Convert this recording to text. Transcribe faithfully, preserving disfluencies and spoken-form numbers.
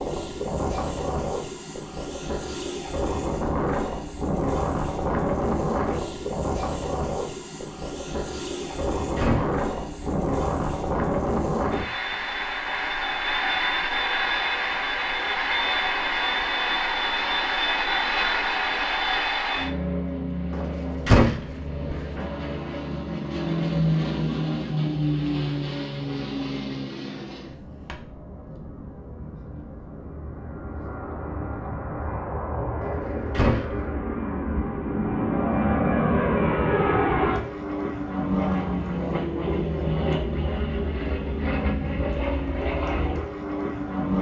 (no speech)